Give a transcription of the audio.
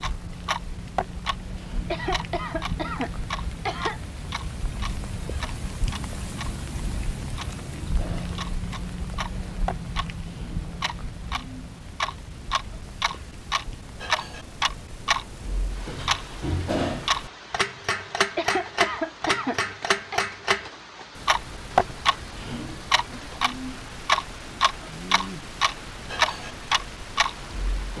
(no speech)